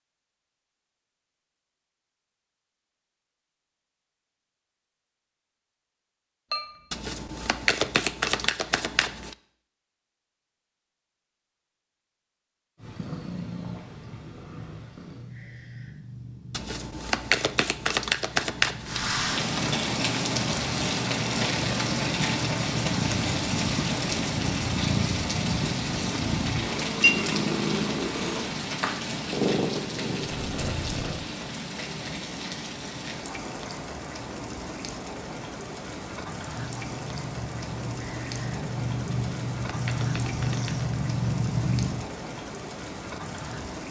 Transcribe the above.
(no speech)